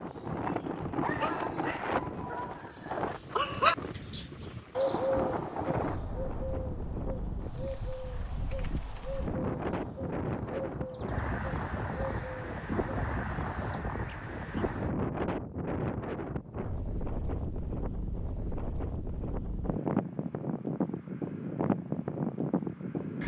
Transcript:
(no speech)